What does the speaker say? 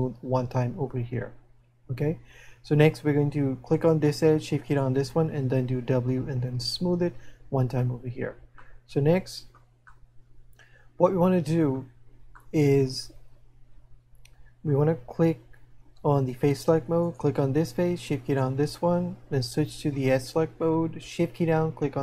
one time over here. Okay, so next we're going to click on this edge, shift key on this one, and then do W and then smooth it one time over here. So next, what we want to do is we want to click on the face select mode, click on this face, shift key on this one, then switch to the edge select mode, shift key down, click on